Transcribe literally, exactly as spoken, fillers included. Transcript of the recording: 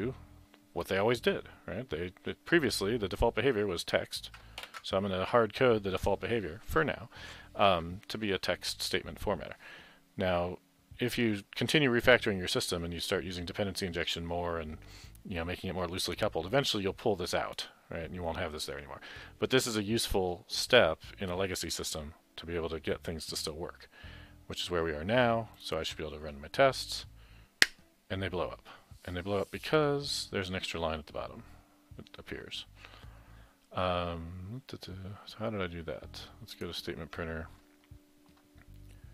what they always did, right? They previously the default behavior was text, so I'm going to hard code the default behavior for now um, to be a text statement formatter. Now, if you continue refactoring your system and you start using dependency injection more and you know making it more loosely coupled, eventually you'll pull this out, right? And you won't have this there anymore. But this is a useful step in a legacy system to be able to get things to still work, which is where we are now. So I should be able to run my tests, and they blow up. And they blow up because there's an extra line at the bottom. It appears. Um, so how did I do that? Let's go to statement printer.